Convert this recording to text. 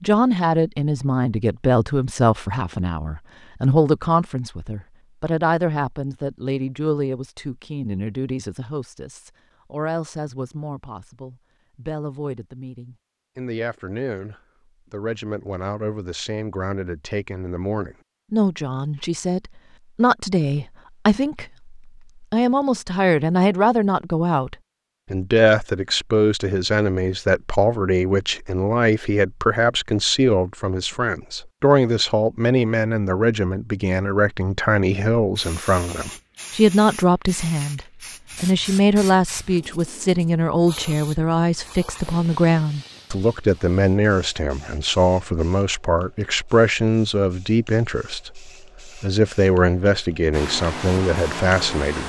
John had it in his mind to get Belle to himself for half an hour and hold a conference with her, but it either happened that Lady Julia was too keen in her duties as a hostess, or else, as was more possible, Belle avoided the meeting. In the afternoon, the regiment went out over the same ground it had taken in the morning. "No, John," she said. "Not today. I am almost tired, and I had rather not go out." And death had exposed to his enemies that poverty which in life he had perhaps concealed from his friends. During this halt, many men in the regiment began erecting tiny hills in front of them. She had not dropped his hand, and as she made her last speech was sitting in her old chair with her eyes fixed upon the ground. He looked at the men nearest him and saw, for the most part, expressions of deep interest, as if they were investigating something that had fascinated